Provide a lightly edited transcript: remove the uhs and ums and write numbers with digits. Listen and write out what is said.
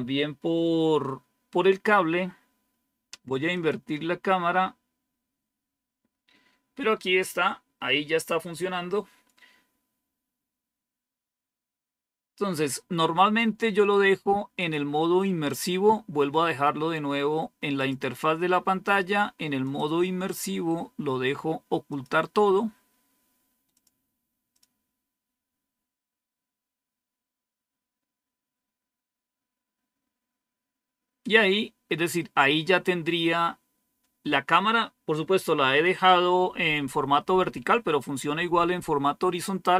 También por el cable voy a invertir la cámara, pero aquí está, ahí ya está funcionando. Entonces normalmente yo lo dejo en el modo inmersivo, vuelvo a dejarlo de nuevo en la interfaz de la pantalla, en el modo inmersivo lo dejo ocultar todo. Y ahí, es decir, ahí ya tendría la cámara, por supuesto la he dejado en formato vertical, pero funciona igual en formato horizontal.